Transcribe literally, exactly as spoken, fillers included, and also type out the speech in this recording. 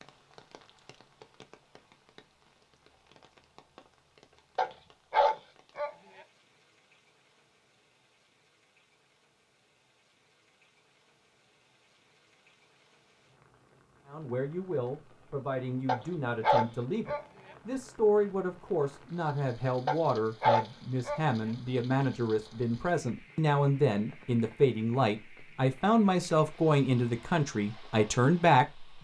Where you will, providing you do not attempt to leave it. This story would of course not have held water had Miss Hammond, the manageress, been present. Now and then, in the fading light, I found myself going into the country. I turned back,